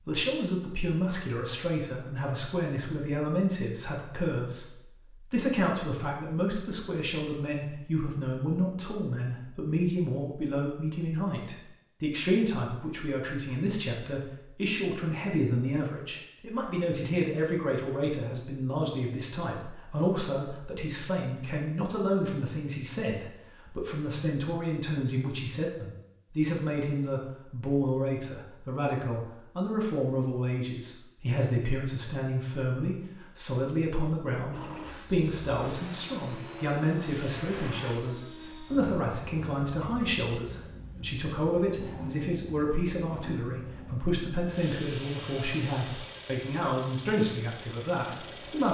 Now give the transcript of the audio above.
The shoulders of the pure muscular are straighter and have a squareness where the Alimentives have curves. This accounts for the fact that most of the square-shouldered men you have known were not tall men, but medium or below medium in height. The extreme type of which we are treating in this chapter is shorter and heavier than the average. It might be noted here that every great orator has been largely of this type, and also that his fame came not alone from the things he said, but from the stentorian tones in which he said them. These have made him the born orator, the radical, and the reformer of all ages. He has the appearance of standing firmly, solidly upon the ground, being stalwart and strong. The Alimentive has sloping shoulders, and the Thoracic inclines to high shoulders. And she took hold of it as if it were a piece of artillery, and pushed the pencil into it with all the force she had. Waking hours, and strangely active at that, he must